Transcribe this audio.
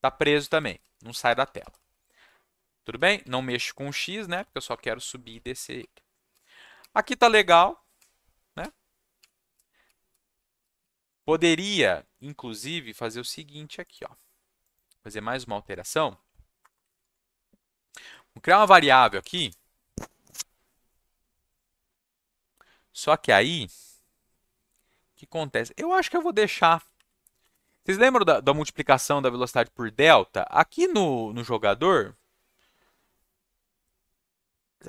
Está preso também, não sai da tela. Tudo bem? Não mexo com o X, né? Porque eu só quero subir e descer ele. Aqui está legal, né? Poderia, inclusive, fazer o seguinte aqui, ó. Fazer mais uma alteração. Vou criar uma variável aqui. Só que aí, o que acontece? Eu acho que eu vou deixar... Vocês lembram da multiplicação da velocidade por delta? Aqui no jogador...